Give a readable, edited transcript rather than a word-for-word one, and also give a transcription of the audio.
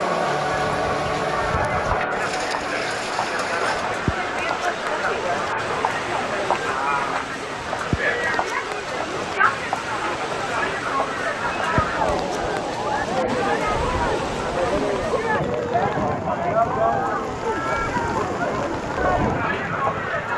(no speech)